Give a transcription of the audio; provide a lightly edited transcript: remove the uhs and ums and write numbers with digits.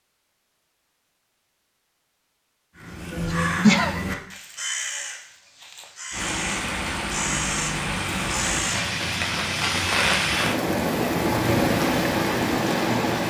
(no speech)